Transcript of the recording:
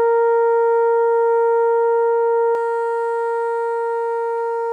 (no speech)